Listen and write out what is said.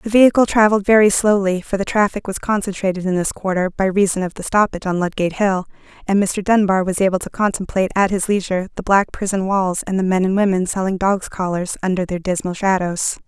The vehicle traveled very slowly, for the traffic was concentrated in this quarter by reason of the stoppage on Ludgate Hill, and Mr. Dunbar was able to contemplate at his leisure the black prison walls and the men and women selling dogs' collars under their dismal shadows.